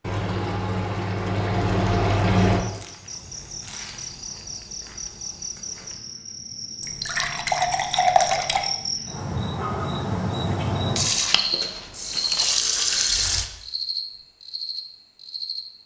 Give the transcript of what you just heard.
(no speech)